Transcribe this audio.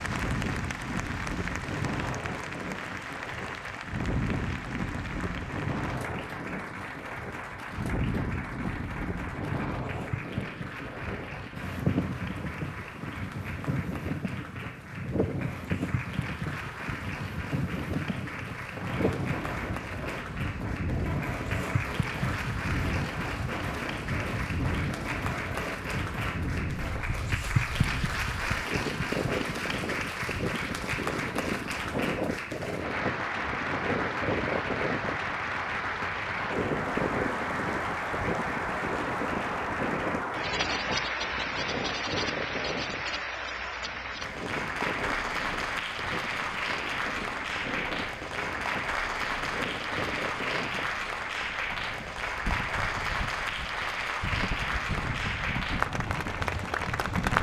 (no speech)